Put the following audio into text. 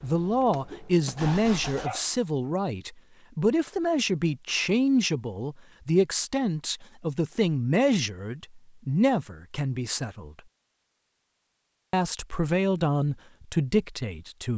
The law is the measure of civil right, but if the measure be changeable, the extent of the thing measured never can be settled. Prevailed on to dictate to